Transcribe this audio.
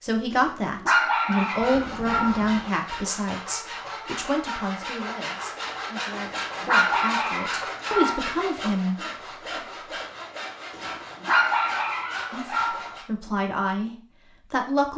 So he got that, and an old broken-down cat besides, which went upon 3 legs, and dragged Fred after it. What has become of him? Replied I, that luckily